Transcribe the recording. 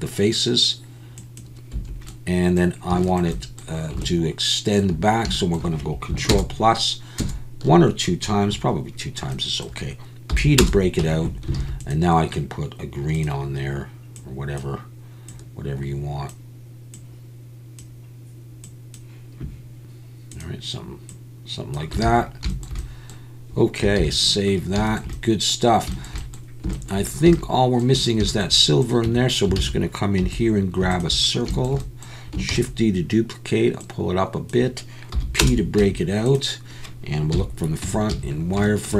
the faces, and then I want it to extend back, so we're going to go Control plus 1 or 2 times, probably 2 times is okay. P to break it out, and now I can put a green on there, or whatever you want. All right, something like that. Okay, save that. Good stuff. I think all we're missing is that silver in there, so we're just going to come in here and grab a circle. Shift D to duplicate. I'll pull it up a bit. P to break it out, and we'll look from the front in wireframe.